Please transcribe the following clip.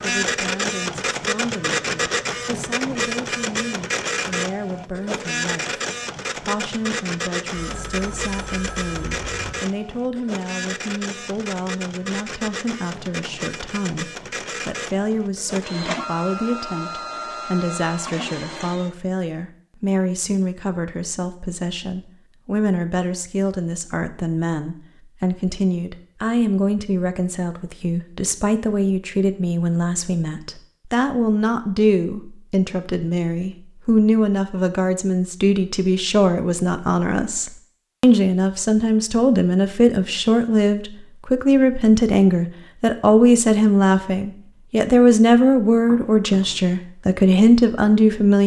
with gardens convoluted, the sun would go to noon, the air would burn from life. Caution and judgment still sat enthroned, and they told him now what he knew full well they would not tell him after a short time, that failure was certain to follow the attempt, and disaster sure to follow failure. Mary soon recovered her self-possession. Women are better skilled in this art than men, and continued, I am going to be reconciled with you, despite the way you treated me when last we met. That will not do, interrupted Mary, who knew enough of a guardsman's duty to be sure it was not onerous. Strangely enough, sometimes told him in a fit of short-lived, quickly repented anger that always set him laughing, yet there was never a word or gesture that could hint of undue familiarity